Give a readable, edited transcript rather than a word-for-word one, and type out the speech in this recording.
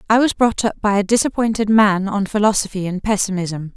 I was brought up by a disappointed man on philosophy and pessimism.